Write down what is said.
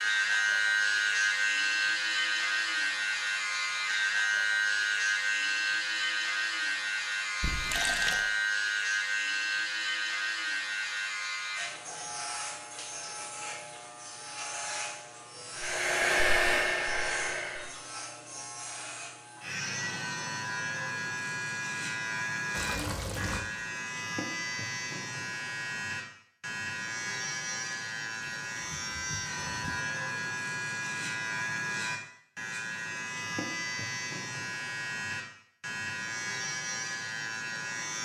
(no speech)